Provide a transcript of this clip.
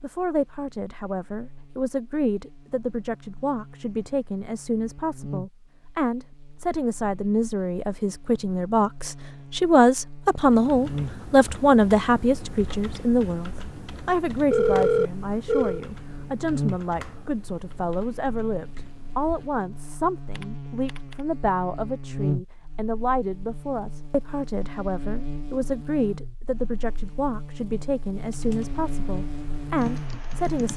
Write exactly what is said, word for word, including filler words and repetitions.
Before they parted, however, it was agreed that the projected walk should be taken as soon as possible, and, setting aside the misery of his quitting their box, she was, upon the whole, left one of the happiest creatures in the world. I have a great regard for him, I assure you. A gentleman-like, good sort of fellow as ever lived. All at once, something leaped from the bough of a tree and alighted before us. They parted, however, it was agreed that the projected walk should be taken as soon as possible, and, setting aside